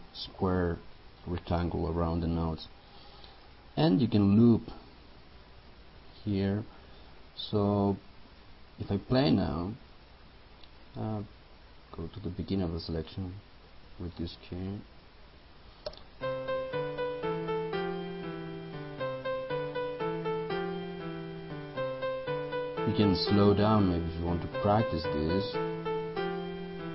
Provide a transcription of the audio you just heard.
square rectangle around the nodes. And you can loop here. So if I play now, go to the beginning of the selection, reduce chain, you can slow down maybe if you want to practice this.